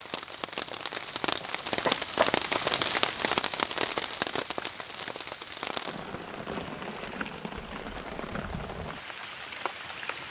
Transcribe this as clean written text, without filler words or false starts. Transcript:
(no speech)